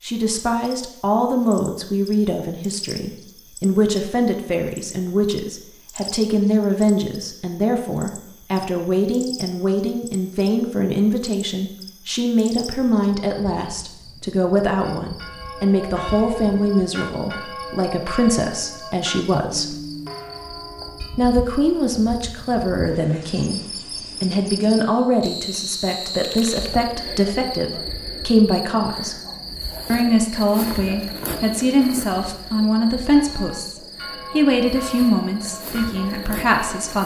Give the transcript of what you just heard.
She despised all the modes we read of in history, in which offended fairies and witches have taken their revenges, and therefore, after waiting and waiting in vain for an invitation, she made up her mind at last to go without one, and make the whole family miserable, like a princess as she was. Now the queen was much cleverer than the king, and had begun already to suspect that this effect defective came by cause. During this colloquy, had seated himself on one of the fence posts. He waited a few moments, thinking that perhaps his father